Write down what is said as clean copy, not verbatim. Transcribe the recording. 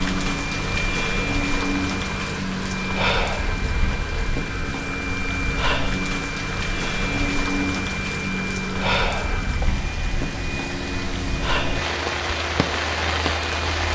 (no speech)